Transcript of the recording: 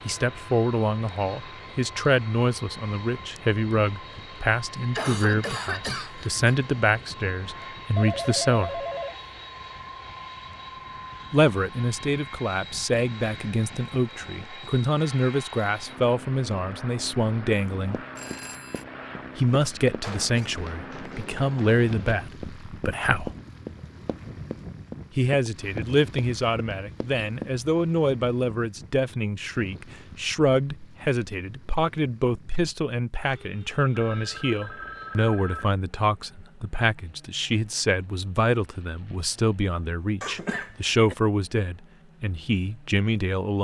He stepped forward along the hall, his tread noiseless on the rich, heavy rug, passed into the rear of the house, descended the back stairs, and reached the cellar. Leverett, in a state of collapse, sagged back against an oak tree. Quintana's nervous grasp fell from his arms, and they swung dangling. He must get to the sanctuary, become Larry the Bat. But how? He hesitated, lifting his automatic, then, as though annoyed by Leverett's deafening shriek, shrugged, hesitated, pocketed both pistol and packet, and turned on his heel. Nowhere to find the toxin. The package that she had said was vital to them was still beyond their reach. The chauffeur was dead, and he, Jimmie Dale, alone.